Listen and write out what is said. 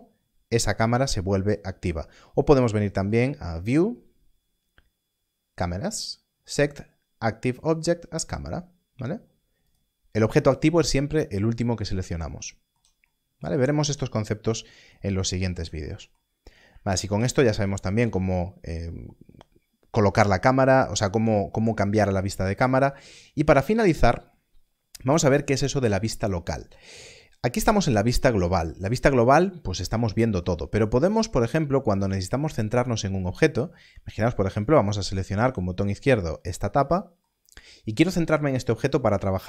esa cámara se vuelve activa. O podemos venir también a View, Cámaras, Set Active Object as Camera, ¿vale? El objeto activo es siempre el último que seleccionamos, ¿vale? Veremos estos conceptos en los siguientes vídeos. Vale, y con esto ya sabemos también cómo colocar la cámara, o sea, cómo cambiar a la vista de cámara. Y para finalizar, vamos a ver qué es eso de la vista local. Aquí estamos en la vista global. La vista global, pues estamos viendo todo, pero podemos, por ejemplo, cuando necesitamos centrarnos en un objeto, imaginaos, por ejemplo, vamos a seleccionar con botón izquierdo esta tapa y quiero centrarme en este objeto para trabajar